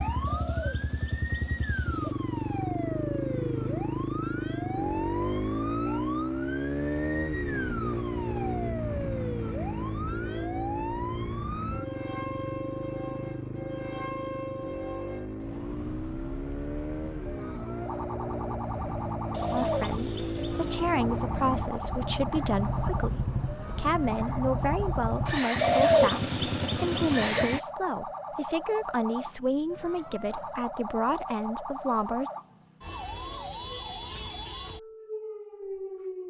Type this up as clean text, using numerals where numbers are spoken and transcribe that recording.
Well, friends, the tearing is a process which should be done quickly. Cabmen know very well who must go fast and who may go slow. A figure of undies swinging from a gibbet at the broad end of Lombard